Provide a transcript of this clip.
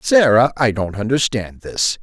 Sarah, I don't understand this.